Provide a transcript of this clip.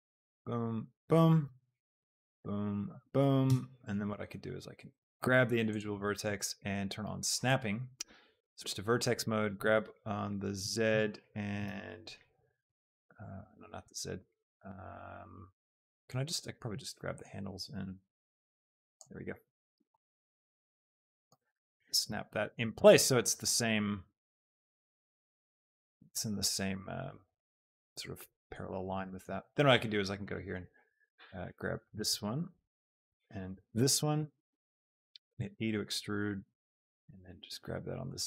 boom, boom, boom, boom. And then what I could do is I can grab the individual vertex and turn on snapping. Switch to vertex mode, grab on the Z and, no, not the Z. Can I could probably just grab the handles and there we go. Snap that in place. So it's the same, it's in the same sort of parallel line with that. Then what I can do is I can go here and grab this one and this one, hit E to extrude, and then just grab that on the